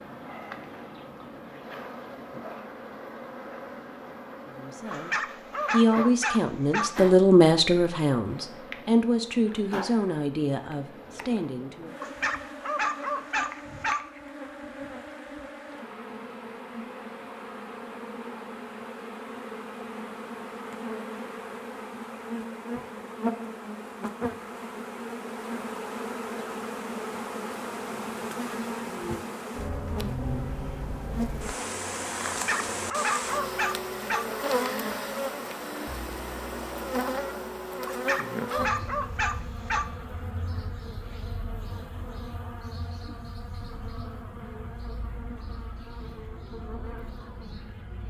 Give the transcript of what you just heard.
He always countenanced the little master of hounds, and was true to his own idea of standing to it.